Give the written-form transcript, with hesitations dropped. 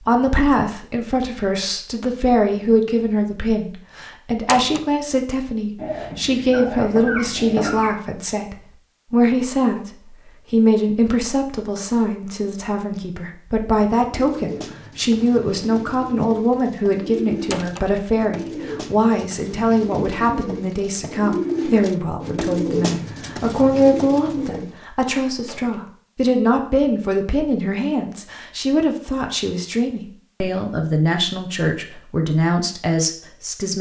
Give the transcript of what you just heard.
On the path in front of her stood the fairy who had given her the pin, and as she glanced at Tephany, she gave a little mischievous laugh and said, "Where he sat." He made an imperceptible sign to the tavern keeper, but by that token she knew it was no common old woman who had given it to her, but a fairy, wise in telling what would happen in the days to come. "Very well," retorted the man. "A corner of the loft, then, a truss of straw." If it had not been for the pin in her hands, she would have thought she was dreaming. The of the National Church were denounced as schismatic.